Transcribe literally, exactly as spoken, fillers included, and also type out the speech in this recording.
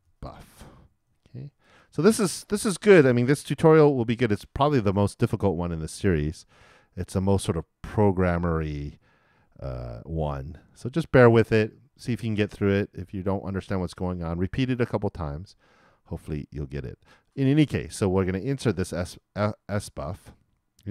buff. Okay, so this is this is good. I mean, this tutorial will be good. It's probably the most difficult one in the series. It's the most sort of programmery uh, one. So just bear with it. See if you can get through it. If you don't understand what's going on, repeat it a couple times. Hopefully you'll get it. In any case, so we're going to insert this S, uh, S buff.